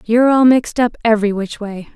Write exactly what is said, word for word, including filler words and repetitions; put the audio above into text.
You're all mixed up every which way.